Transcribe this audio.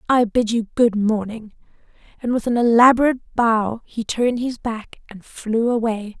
I bid you good morning." And with an elaborate bow he turned his back and flew away.